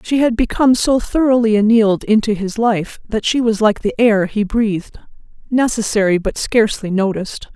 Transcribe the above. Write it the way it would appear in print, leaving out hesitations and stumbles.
She had become so thoroughly annealed into his life that she was like the air he breathed, necessary but scarcely noticed.